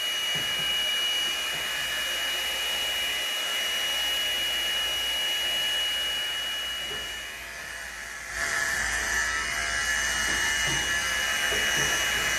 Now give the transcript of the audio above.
(no speech)